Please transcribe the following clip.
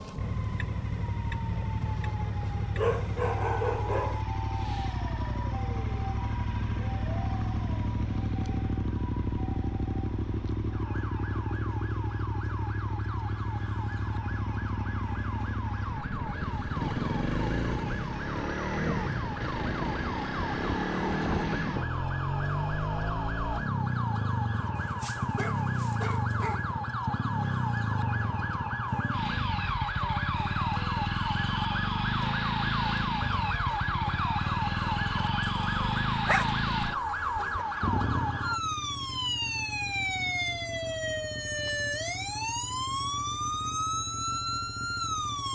(no speech)